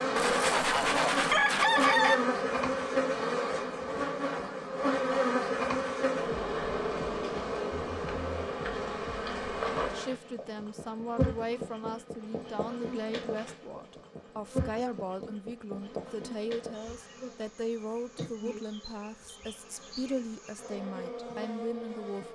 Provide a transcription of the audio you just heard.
Shifted them somewhat away from us to lead down the glade westward. Of Geirbold and Viglund, the tale tells that they rode the woodland paths as speedily as they might, and win in the wolf